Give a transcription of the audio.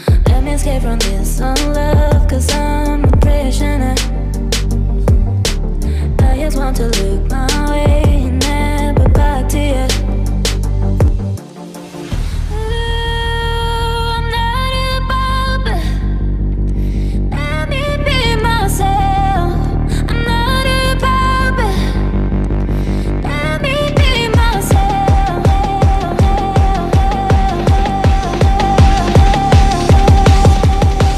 Let me escape from this unlove, cause I'm a prisoner. I just want to look my way and never back to you. I'm not above, but let me be myself. I'm not above, but let me be myself.